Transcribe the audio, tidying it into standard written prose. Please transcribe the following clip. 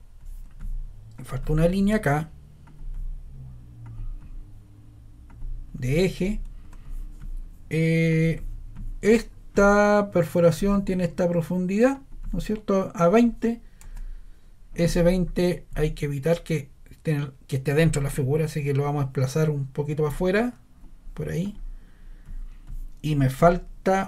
Me falta una línea acá de eje. Esta perforación tiene esta profundidad, ¿no es cierto? A 20. Ese 20 hay que evitar que esté dentro de la figura, así que lo vamos a desplazar un poquito afuera, por ahí. Y me falta